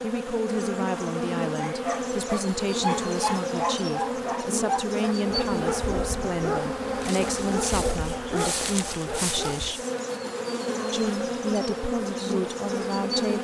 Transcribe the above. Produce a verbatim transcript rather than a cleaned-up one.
He recalled his arrival on the island, his presentation to the smuggler chief, a subterranean palace full of splendour, an excellent supper and a spoonful of hashish. June, he had deposited on the round table